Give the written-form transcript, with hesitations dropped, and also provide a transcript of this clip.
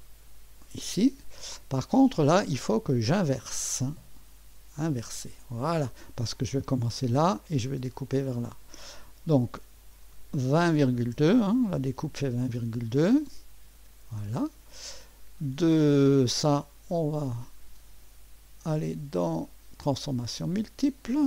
ici. Par contre, là, il faut que j'inverse. Inverser, voilà, parce que je vais commencer là et je vais découper vers là. Donc, 20,2, hein, la découpe fait 20,2. Voilà. De ça, on va aller dans transformation multiple.